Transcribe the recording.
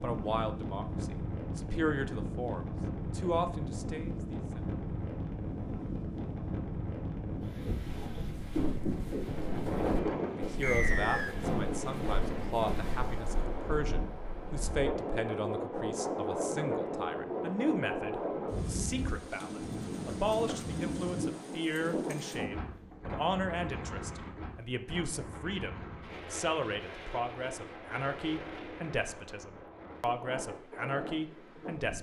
on a wild democracy, superior to the forms, too often disdains the assembly. The heroes of Athens might sometimes applaud the happiness of the Persian, whose fate depended on the caprice of a single tyrant. A new method, secret ballot, abolished the influence of fear and shame, of honor and interest, and the abuse of freedom, accelerated the progress of anarchy and despotism.